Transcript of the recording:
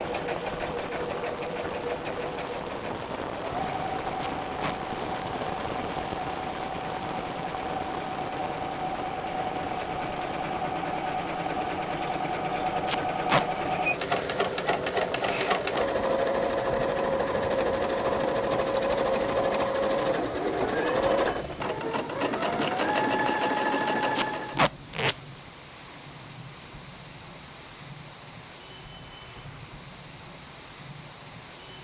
(no speech)